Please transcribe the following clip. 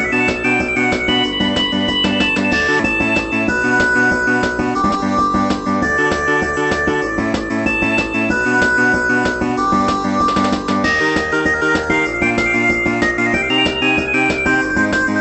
(no speech)